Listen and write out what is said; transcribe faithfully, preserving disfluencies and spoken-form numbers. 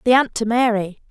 The aunt to Mary,